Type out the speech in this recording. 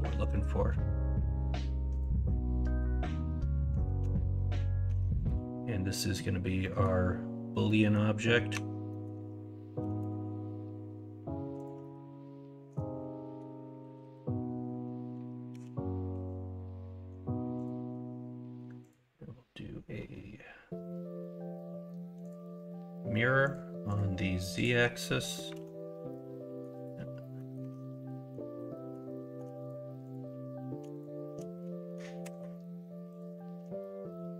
what I'm looking for. And this is going to be our Boolean object. We'll do a mirror on the z-axis.